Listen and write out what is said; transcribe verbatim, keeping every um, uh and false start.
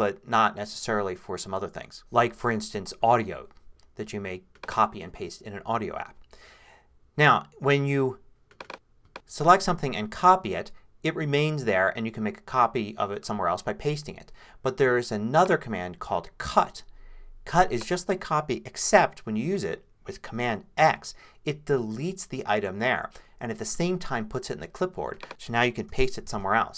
but not necessarily for some other things. Like, for instance, audio that you may copy and paste in an audio app. Now, when you select something and copy it, it remains there and you can make a copy of it somewhere else by pasting it. But there is another command called cut. Cut is just like copy, except when you use it with Command X, it deletes the item there and at the same time puts it in the clipboard. So now you can paste it somewhere else.